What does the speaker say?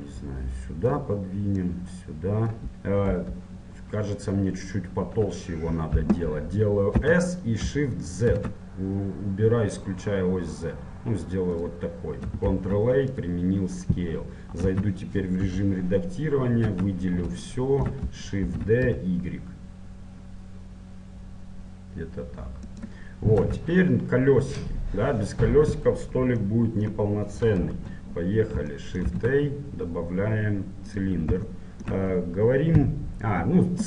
Не знаю, сюда подвинем, сюда. Кажется, мне чуть-чуть потолще его надо делать. Делаю S и Shift-Z. Убираю, исключаю ось Z. Ну, сделаю вот такой. Ctrl-A, применил Scale. Зайду теперь в режим редактирования, выделю все, Shift-D, Y. Где-то так. Вот, теперь колесики. Да, без колесиков столик будет неполноценный. Поехали. Shift-A, добавляем цилиндр. Говорим...